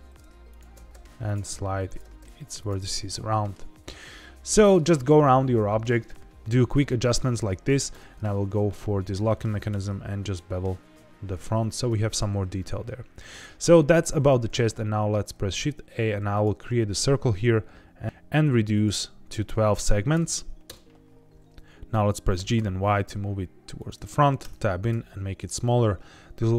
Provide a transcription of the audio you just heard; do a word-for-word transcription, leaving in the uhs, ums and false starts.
and slide its vertices around. So just go around your object, do quick adjustments like this, and I will go for this locking mechanism and just bevel the front so we have some more detail there. So that's about the chest, and now let's press Shift A and I will create a circle here and reduce to twelve segments. Now let's press G then Y to move it towards the front, tab in and make it smaller. This will